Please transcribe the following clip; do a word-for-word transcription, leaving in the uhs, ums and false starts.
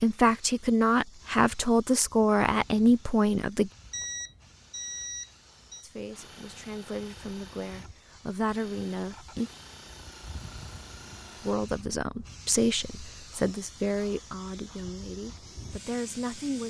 In fact, he could not have told the score at any point of the his face was translated from the glare of that arena world of his own. Station, said this very odd young lady, but there is nothing with